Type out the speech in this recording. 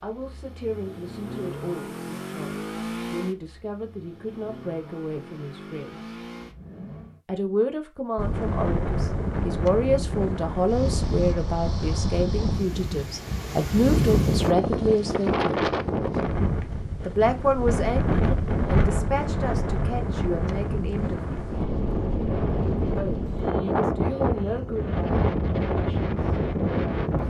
I will sit here and listen to it all, he thought, when he discovered that he could not break away from his friends. At a word of command from Oricus, his warriors formed a hollow square about the escaping fugitives and moved off as rapidly as they could. The Black One was angry and dispatched us to catch you and make an end of you. Oh, you can do him no good by our actions.